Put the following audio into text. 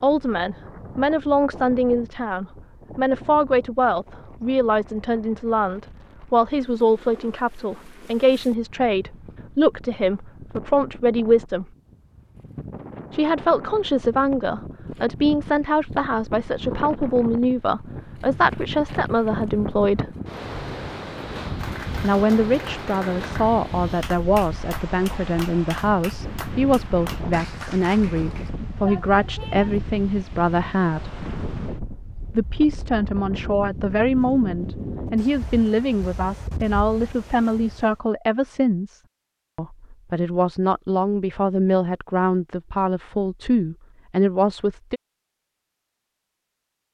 Older men of long standing in the town, men of far greater wealth, realised and turned into land, while his was all floating capital, engaged in his trade, looked to him for prompt, ready wisdom. She had felt conscious of anger at being sent out of the house by such a palpable manoeuvre as that which her stepmother had employed. Now when the rich brother saw all that there was at the banquet and in the house, he was both vexed and angry, for he grudged everything his brother had. The peace turned him on shore at the very moment, and he has been living with us in our little family circle ever since. But it was not long before the mill had ground the parlour full too, and it was with